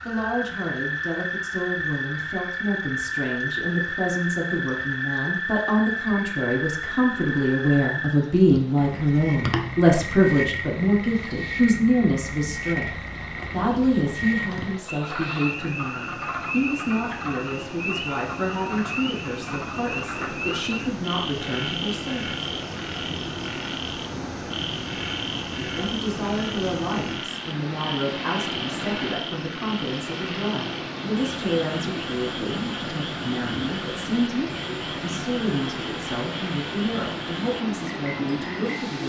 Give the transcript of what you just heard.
The large-hearted, delicate-souled woman felt nothing strange in the presence of the working man, but on the contrary was comfortably aware of a being like her own, less privileged but more gifted, whose nearness was strength. Badly as he had himself behaved to Mary, he was not furious with his wife for having treated her so heartlessly that she could not return to her service. And he desired her alliance in the matter of ousting Sepia from the confidence of his wife. But this tale answered hurriedly, talk of merriment that seemed empty, and soared into itself and with the world, and helped Mrs. Greggory to look for the